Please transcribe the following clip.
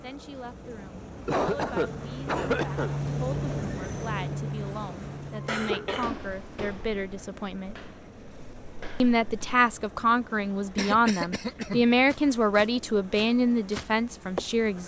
Then she left the room, followed by Louise and Jack. Both of them were glad to be alone, that they might conquer their bitter disappointment. It seemed that the task of conquering was beyond them. The Americans were ready to abandon the defense from sheer exhaustion.